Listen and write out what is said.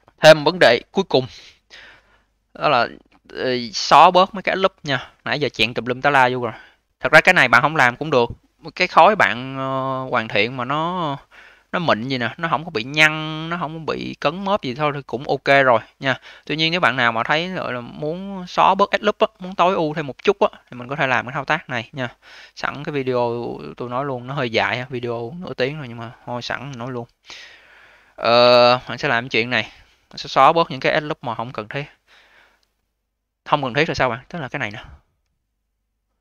Thêm vấn đề cuối cùng đó là xóa bớt mấy cái loop nha. Nãy giờ chẹn tùm lum tá la vô rồi. Thật ra cái này bạn không làm cũng được. Cái khối bạn hoàn thiện mà nó mịn gì nè, nó không có bị nhăn, nó không có bị cấn móp gì thôi thì cũng ok rồi nha. Tuy nhiên nếu bạn nào mà thấy gọi là muốn xóa bớt loop á, muốn tối ưu thêm một chút á, thì mình có thể làm cái thao tác này nha. Sẵn cái video tôi nói luôn, nó hơi dài, video nửa tiếng rồi nhưng mà thôi sẵn nói luôn. Bạn sẽ làm chuyện này, bạn sẽ xóa bớt những cái loop mà không cần thiết. Không cần thiết là sao bạn? Tức là cái này nè.